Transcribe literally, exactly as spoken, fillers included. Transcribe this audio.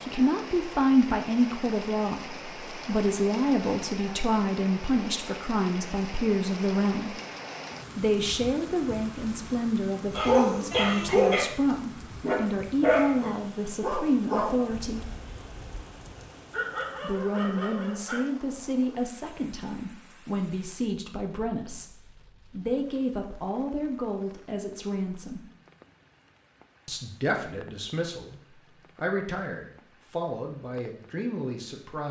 He cannot be fined by any court of law, but is liable to be tried and punished for crimes by peers of the realm. They share the rank and splendor of the families from which they are sprung, and are even allowed the supreme authority. The Roman women saved the city a second time, when besieged by Brennus. They gave up all their gold as its ransom. Definite dismissal, I retired, followed by a dreamily surprised